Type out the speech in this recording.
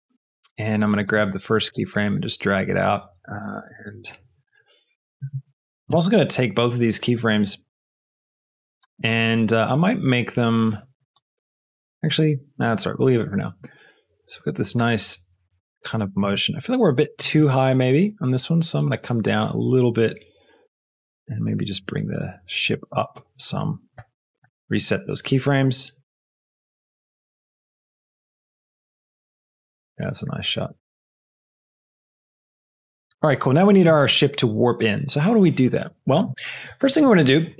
And I'm going to grab the first keyframe and just drag it out. And I'm also going to take both of these keyframes and I might make them, actually, that's all right, we'll leave it for now. So we've got this nice kind of motion. I feel like we're a bit too high maybe on this one, so I'm going to come down a little bit and maybe just bring the ship up some. Reset those keyframes. Yeah, that's a nice shot. All right, cool. Now we need our ship to warp in. So how do we do that? Well, first thing we're going to do